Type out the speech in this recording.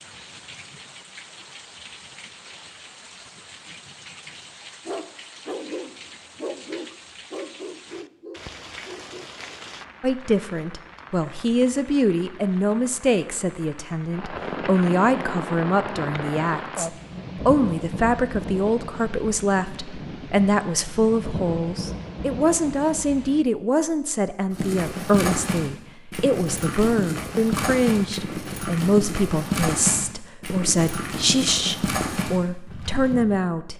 Quite different. Well, he is a beauty and no mistake, said the attendant. Only I'd cover him up during the acts. Only the fabric of the old carpet was left, and that was full of holes. It wasn't us, indeed it wasn't, said Anthea earnestly. It was the bird, and cringed, and most people hissed, or said, shish, or turn them out.